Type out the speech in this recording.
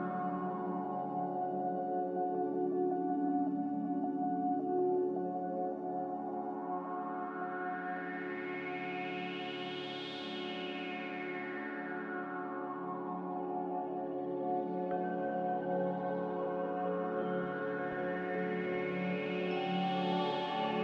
(no speech)